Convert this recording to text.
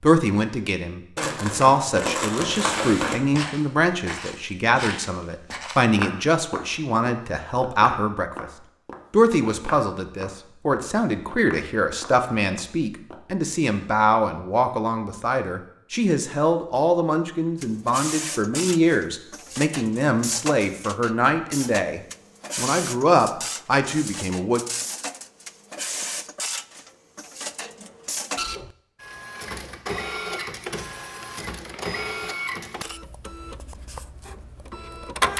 Dorothy went to get him and saw such delicious fruit hanging from the branches that she gathered some of it, finding it just what she wanted to help out her breakfast. Dorothy was puzzled at this, for it sounded queer to hear a stuffed man speak and to see him bow and walk along beside her. She has held all the Munchkins in bondage for many years, making them slave for her night and day. When I grew up, I too became a wood...